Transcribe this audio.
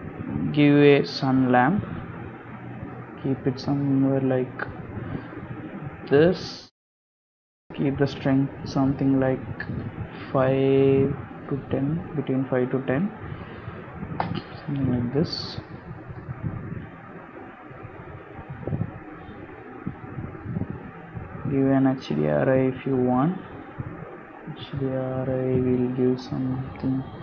give a sun lamp, keep it somewhere like this, keep the strength something like 5 to 10, between 5 to 10, something like this. Give an HDRI if you want. HDRI will give something